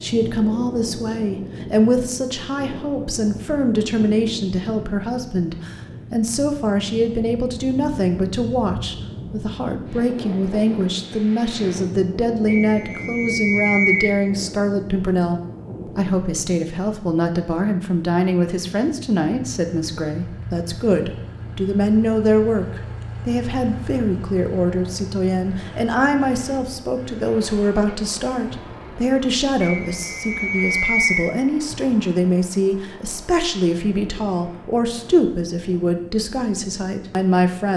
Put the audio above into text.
She had come all this way, and with such high hopes and firm determination to help her husband, and so far she had been able to do nothing but to watch, with a heart breaking with anguish, the meshes of the deadly net closing round the daring Scarlet Pimpernel. "I hope his state of health will not debar him from dining with his friends tonight," said Miss Grey. "That's good. Do the men know their work?" "They have had very clear orders, citoyenne, and I myself spoke to those who were about to start. They are to shadow, as secretly as possible, any stranger they may see, especially if he be tall, or stoop as if he would disguise his height. And my friend